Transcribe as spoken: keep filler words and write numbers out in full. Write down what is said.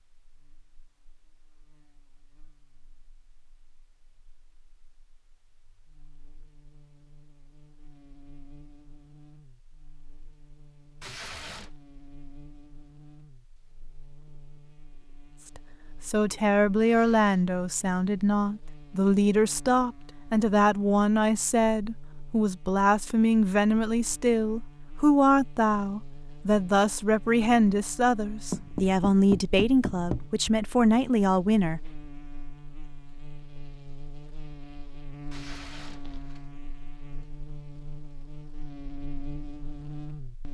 So terribly Orlando sounded not. The leader stopped, and to that one I said, who was blaspheming vehemently still, "Who art thou, that thus reprehendest others?" "The Avonlea Debating Club, which met fortnightly all winter."